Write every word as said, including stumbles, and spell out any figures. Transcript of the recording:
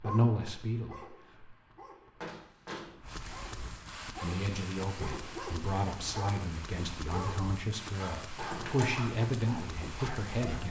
but no less speedily. On the edge of the opening, and brought up sliding against the unconscious girl, where she evidently had hit her head against